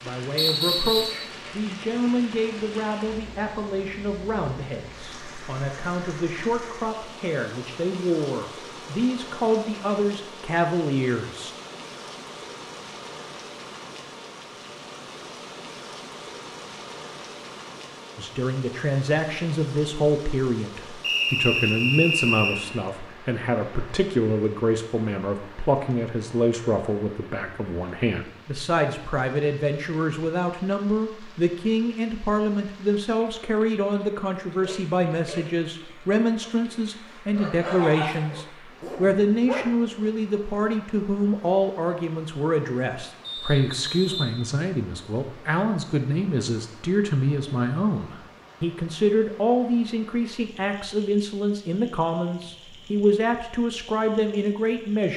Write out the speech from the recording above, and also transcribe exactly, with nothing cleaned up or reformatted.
By way of reproach, these gentlemen gave the rabble the appellation of Roundheads, on account of the short-cropped hair which they wore. These called the others Cavaliers. It was during the transactions of this whole period. He took an immense amount of snuff, and had a particularly graceful manner of plucking at his lace ruffle with the back of one hand. Besides private adventurers without number, the king and parliament themselves carried on the controversy by messages, remonstrances, and declarations, where the nation was really the party to whom all arguments were addressed. Pray excuse my anxiety, Miss Gwilt. Alan's good name is as dear to me as my own. He considered all these increasing acts of insolence in the Commons. He was apt to ascribe them in a great measure